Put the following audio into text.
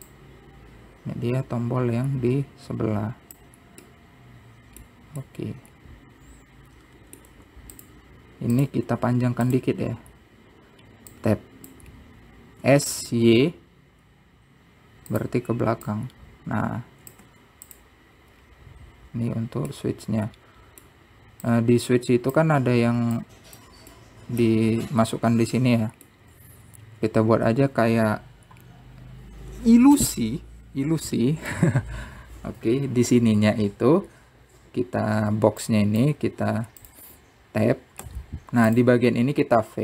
Nah, dia tombol yang di sebelah. Oke. Ini kita panjangkan dikit ya. Tab SY berarti ke belakang. Nah, ini untuk switchnya. Di switch itu kan ada yang dimasukkan di sini ya. Kita buat aja kayak ilusi. Oke, di sininya itu kita boxnya ini kita tap. Nah, di bagian ini kita V.